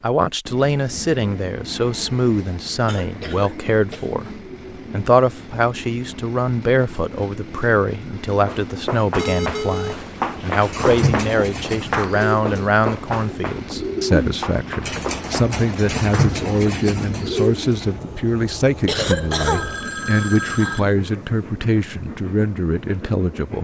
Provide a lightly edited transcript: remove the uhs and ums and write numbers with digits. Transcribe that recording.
I watched Lena sitting there so smooth and sunny, well cared for, and thought of how she used to run barefoot over the prairie until after the snow began to fly, and how crazy Mary chased her round and round the cornfields. Satisfaction, something that has its origin in the sources of the purely psychic stimuli, and which requires interpretation to render it intelligible.